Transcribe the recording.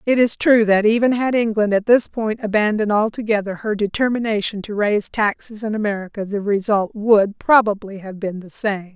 It is true that even had England at this point abandoned altogether her determination to raise taxes in America, the result would probably have been the same.